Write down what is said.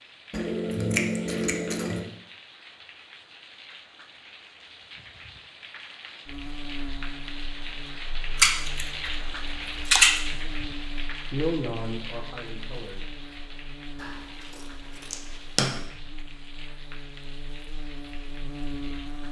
No non are highly colored.